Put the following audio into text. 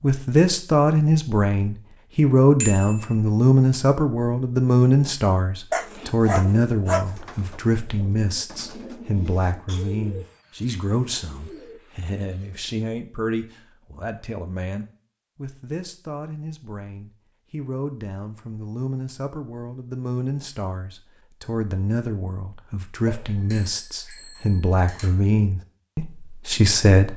With this thought in his brain, he rode down from the luminous upper world of the moon and stars toward the nether world of drifting mists and black ravine. "She's growed some. And if she ain't pretty, well, I'd tell a man." With this thought in his brain, he rode down from the luminous upper world of the moon and stars toward the nether world of drifting mists and black ravine. "She said,